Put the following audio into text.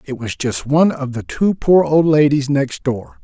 It was just one of the two poor old ladies next door.